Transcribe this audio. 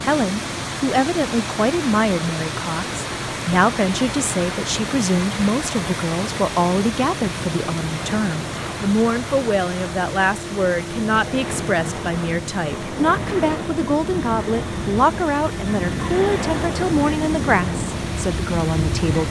Helen, who evidently quite admired Mary Cox, now ventured to say that she presumed most of the girls were already gathered for the autumn term. The mournful wailing of that last word cannot be expressed by mere type. Not come back with a golden goblet, lock her out, and let her cool her temper till morning in the grass, said the girl on the table